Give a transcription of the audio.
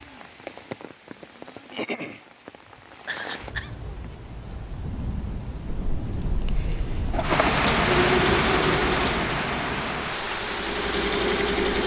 (no speech)